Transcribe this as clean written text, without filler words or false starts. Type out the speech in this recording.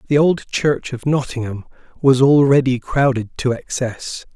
The old church of Nottingham was already crowded to excess.